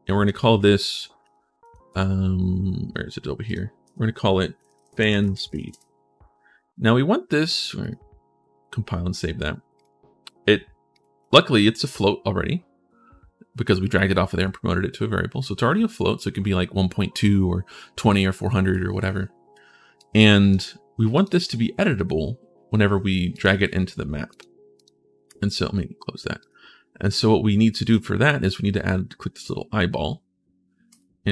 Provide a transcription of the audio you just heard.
And we're going to call this, where is it over here? We're going to call it fan speed. Now we want this, compile and save that. Luckily it's a float already because we dragged it off of there and promoted it to a variable. So it's already a float. So it can be like 1.2 or 20 or 400 or whatever. And we want this to be editable whenever we drag it into the map. And so let me close that. And so what we need to do for that is we need to click this little eyeball.